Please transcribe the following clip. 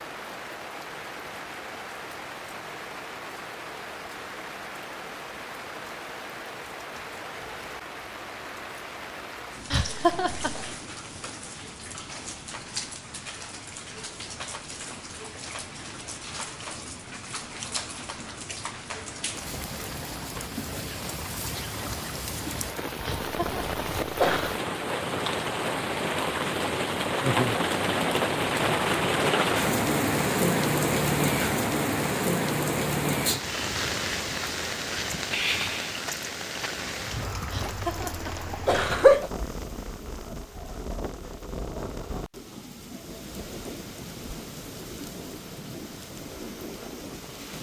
(no speech)